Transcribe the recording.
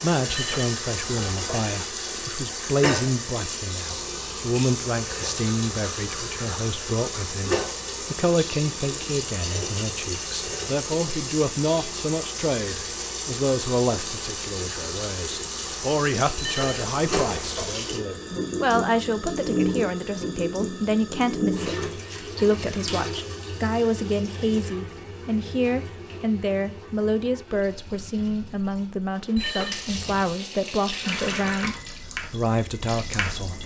Madge had thrown fresh wood on the fire, which was blazing brightly now. The woman drank the steaming beverage which her host brought with him. The colour came faintly again into her cheeks. "Therefore he doeth not so much trade as those who are less particular with their wares, or he hath to charge a high price for them to live." "Well, I shall put the ticket here on the dressing table, then you can't miss it." He looked at his watch. The sky was again hazy, and here and there melodious birds were singing among the mountain shrubs and flowers that blossomed around. Arrived at our castle,